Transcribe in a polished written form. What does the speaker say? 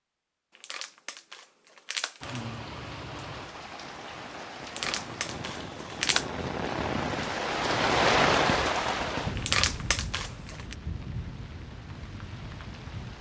(no speech)